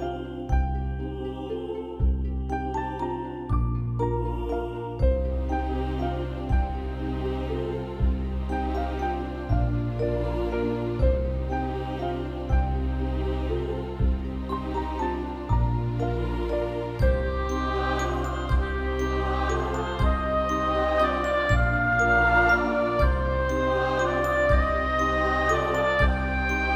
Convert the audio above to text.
(no speech)